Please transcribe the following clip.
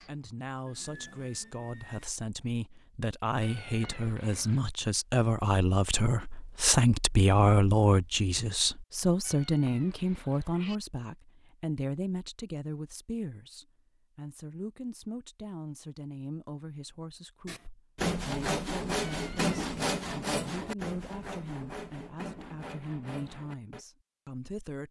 And now such grace God hath sent me, that I hate her as much as ever I loved her. Thanked be our Lord Jesus. So Sir Danaan came forth on horseback, and there they met together with spears. And Sir Lucan smote down Sir Danaan over his horse's croup. And Sir Lucan rode after him, and asked after him many times. Come thither